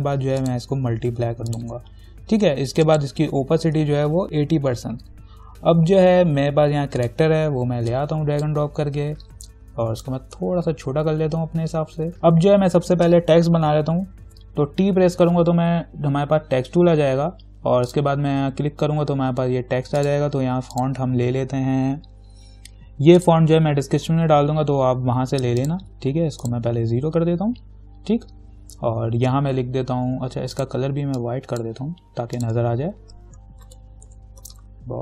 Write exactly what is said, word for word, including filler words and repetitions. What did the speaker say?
बाद जो है मैं इसको मल्टीप्लाई कर दूंगा, ठीक है। इसके बाद इसकी ओपेसिटी जो है वो अस्सी परसेंट। अब जो है मेरे पास यहाँ करैक्टर है वो मैं ले आता हूँ ड्रैग एंड ड्रॉप करके और उसको मैं थोड़ा सा छोटा कर लेता हूँ अपने हिसाब से। अब जो है मैं सबसे पहले टेक्स्ट बना लेता हूँ, तो टी प्रेस करूँगा तो मैं हमारे पास टेक्स्ट टूल आ जाएगा और उसके बाद मैं क्लिक करूँगा तो हमारे पास ये टेक्स्ट आ जाएगा। तो यहाँ फॉन्ट हम ले लेते हैं, ये फॉन्ट जो है मैं डिस्क्रिप्शन में डाल दूंगा तो आप वहाँ से ले लेना, ठीक है। इसको मैं पहले ज़ीरो कर देता हूँ, ठीक। और यहाँ मैं लिख देता हूँ, अच्छा इसका कलर भी मैं वाइट कर देता हूँ ताकि नज़र आ जाए।